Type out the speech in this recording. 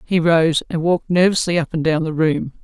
He rose and walked nervously up and down the room.